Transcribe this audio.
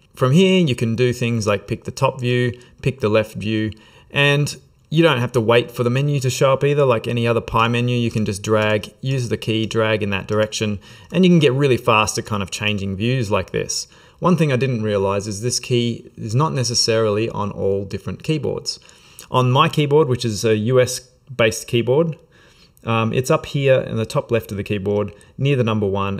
From here, you can do things like pick the top view, pick the left view, and you don't have to wait for the menu to show up either. Like any other Pi menu, you can just drag, use the key, drag in that direction, and you can get really fast at kind of changing views like this. One thing I didn't realize is this key is not necessarily on all different keyboards. On my keyboard, which is a US-based keyboard, it's up here in the top left of the keyboard near the number 1,